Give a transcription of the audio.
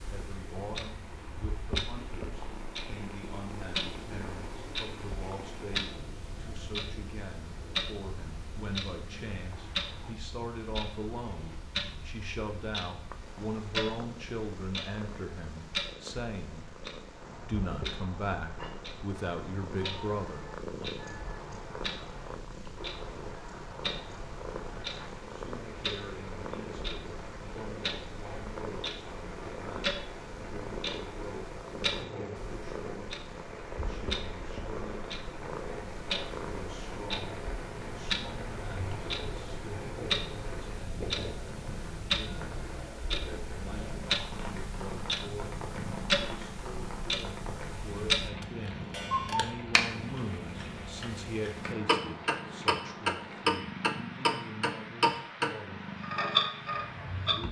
every autumn with the hunters came the unhappy parents of the lost baby to search again for him. When by chance he started off alone, she shoved out one of her own children after him, saying, "Do not come back without your big brother." He had tasted such